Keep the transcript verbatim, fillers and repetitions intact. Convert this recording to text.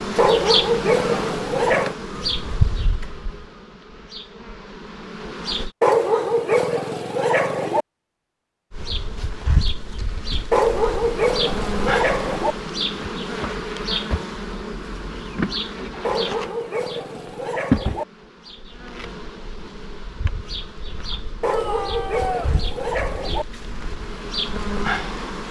(no speech)